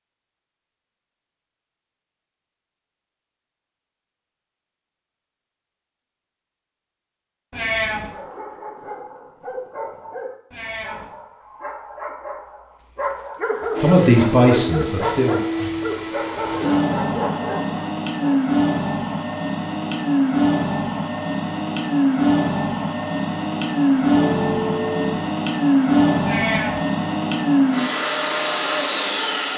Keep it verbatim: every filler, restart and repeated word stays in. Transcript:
Some of these bisons, I feel,